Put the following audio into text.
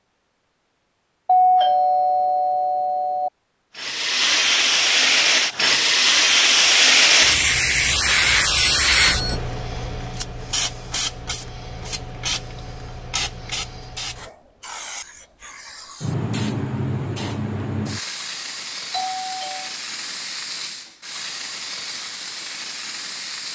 (no speech)